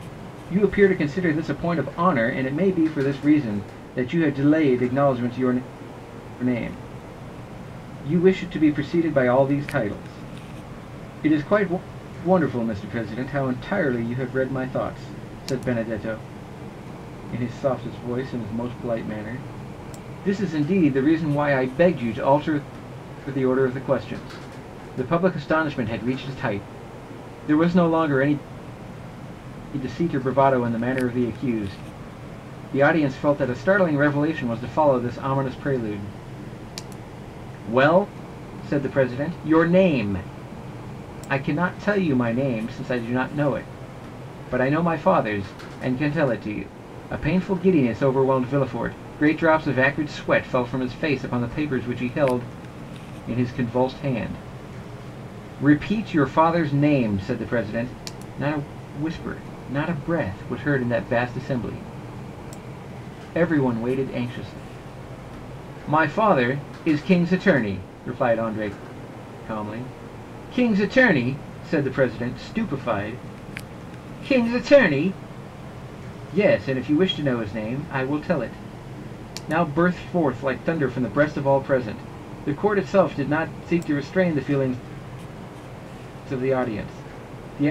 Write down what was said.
You appear to consider this a point of honor, and it may be for this reason that you have delayed acknowledgment to your name. You wish it to be preceded by all these titles. It is quite wonderful, Mr. President, how entirely you have read my thoughts, said Benedetto, in his softest voice and his most polite manner. This is indeed the reason why I begged you to alter for the order of the questions. The public astonishment had reached its height. There was no longer any deceit or bravado in the manner of the accused. The audience felt that a startling revelation was to follow this ominous prelude. "Well," said the President, "your name." "I cannot tell you my name, since I do not know it. But I know my father's, and can tell it to you." A painful giddiness overwhelmed Villefort. Great drops of acrid sweat fell from his face upon the papers which he held in his convulsed hand. "Repeat your father's name," said the President. Not a whisper, not a breath was heard in that vast assembly. Everyone waited anxiously. "My father is King's attorney," replied André calmly. "King's attorney?" said the President, stupefied. "King's attorney?" "Yes, and if you wish to know his name, I will tell it." Now burst forth like thunder from the breast of all present. The court itself did not seek to restrain the feelings of the audience.